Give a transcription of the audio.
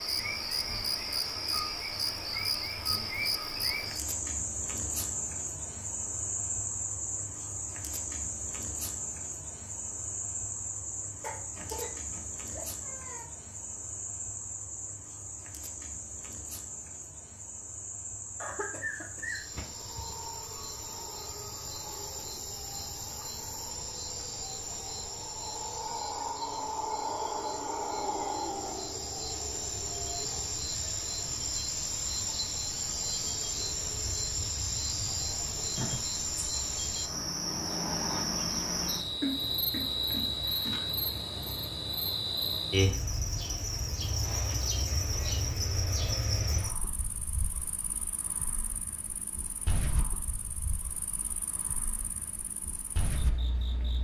(no speech)